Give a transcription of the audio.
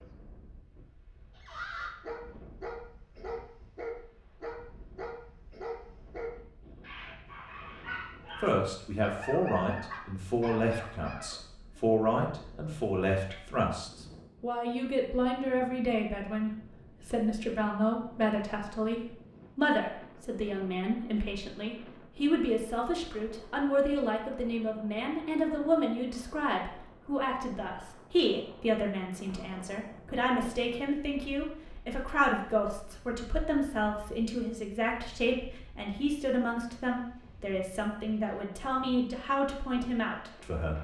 First, we have 4 right and 4 left cuts, 4 right and 4 left thrusts. Why, you get blinder every day, Bedwin, said Mr. Brownlow, rather testily. Mother, said the young man, impatiently, he would be a selfish brute, unworthy alike of the name of man and of the woman you describe, who acted thus. He, the other man seemed to answer. Could I mistake him, think you? If a crowd of ghosts were to put themselves into his exact shape, and he stood amongst them, there is something that would tell me how to point him out. For her